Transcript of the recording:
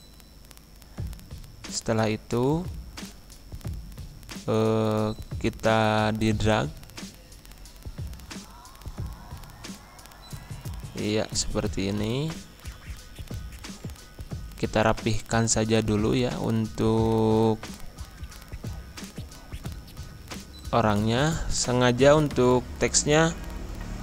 Setelah itu kita di drag. Iya, seperti ini. Kita rapihkan saja dulu ya untuk orangnya. Sengaja untuk teksnya